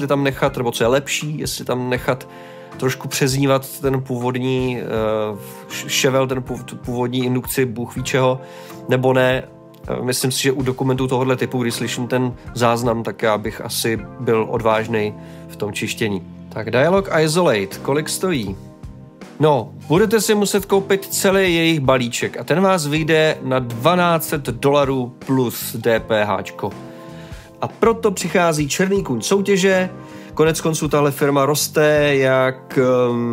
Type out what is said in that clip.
tam nechat, nebo co je lepší, jestli tam nechat trošku přeznívat ten původní ševel, tu původní indukci, bůh ví čeho, nebo ne. Myslím si, že u dokumentů tohohle typu, když slyším ten záznam, tak já bych asi byl odvážnej v tom čištění. Tak Dialog Isolate, kolik stojí? No, budete si muset koupit celý jejich balíček a ten vás vyjde na $1200 plus DPH. A proto přichází Černý kůň soutěže. Koneckonců tahle firma roste jak